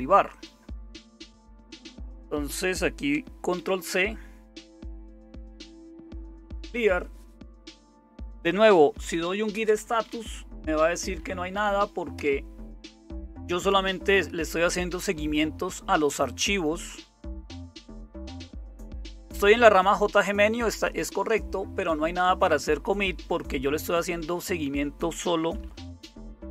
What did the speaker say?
archivar. Entonces aquí control C, clear. De nuevo, si doy un git status me va a decir que no hay nada porque yo solamente le estoy haciendo seguimientos a los archivos. Estoy en la rama JGMenio, es correcto, pero no hay nada para hacer commit porque yo le estoy haciendo seguimiento solo